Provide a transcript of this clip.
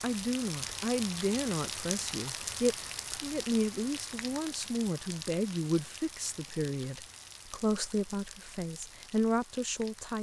I dare not press you, yet permit me at least once more to beg you would fix the period. Closely about her face, and wrapped her shawl tight